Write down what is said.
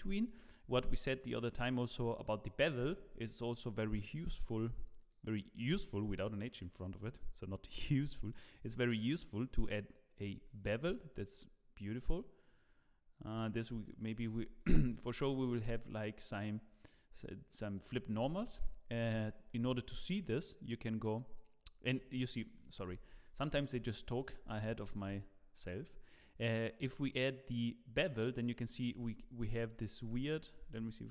between. What we said the other time also about the bevel is also very useful without an H in front of it. So not useful. It's very useful to add a bevel. That's beautiful. This maybe for sure we will have like some flip normals. In order to see this, you can go and you see. Sorry, sometimes I just talk ahead of myself. If we add the bevel, then you can see we have this weird. Let me see